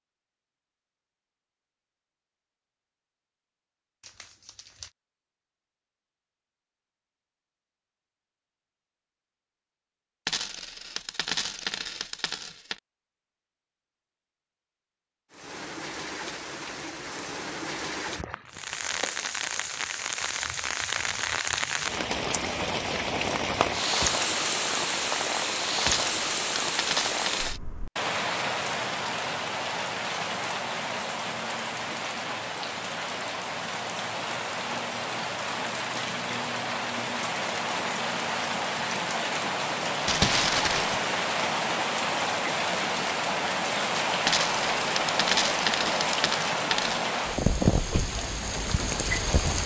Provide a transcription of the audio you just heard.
(no speech)